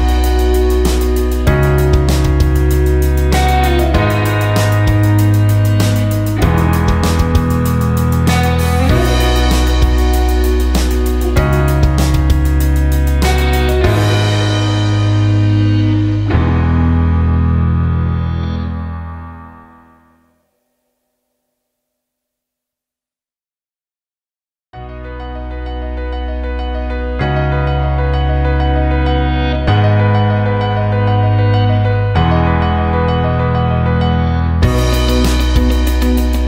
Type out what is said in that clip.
(no speech)